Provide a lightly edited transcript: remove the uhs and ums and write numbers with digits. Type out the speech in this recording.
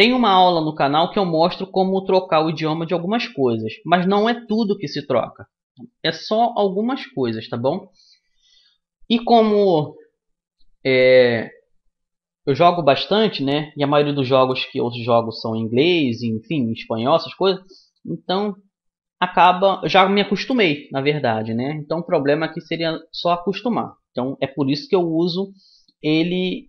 Tem uma aula no canal que eu mostro como trocar o idioma de algumas coisas, mas não é tudo que se troca. É só algumas coisas, tá bom? E como eu jogo bastante, né? E a maioria dos jogos que eu jogo são em inglês, enfim, em espanhol, essas coisas. Então, já me acostumei, na verdade, né? Então, o problema aqui seria só acostumar. Então, é por isso que eu uso ele